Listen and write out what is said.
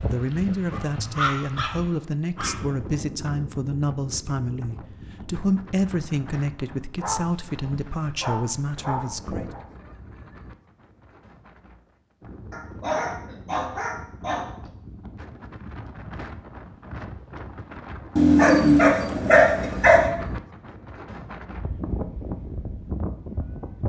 The remainder of that day and the whole of the next were a busy time for the Nobles family, to whom everything connected with Kit's outfit and departure was matter of as great.